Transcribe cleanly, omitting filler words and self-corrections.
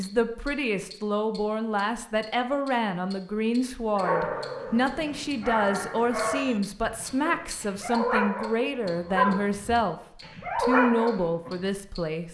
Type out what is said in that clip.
The prettiest low-born lass that ever ran on the green sward. Nothing she does or seems but smacks of something greater than herself, too noble for this place.